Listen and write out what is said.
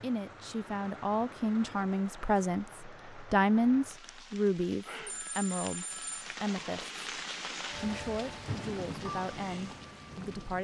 In it, she found all King Charming's presents: diamonds, rubies, emeralds, amethysts, in short, jewels without end. The departed